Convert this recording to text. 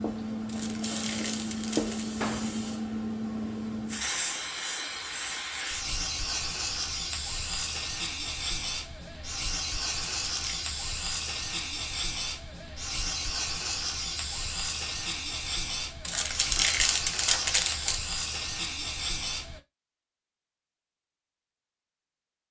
(no speech)